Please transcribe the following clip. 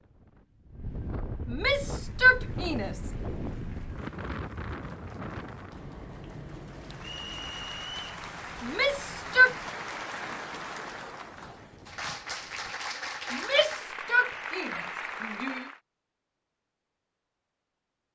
Mr. Penis. Mr. Penis.